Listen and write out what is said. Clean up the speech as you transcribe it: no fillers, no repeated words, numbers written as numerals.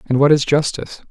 And what is justice?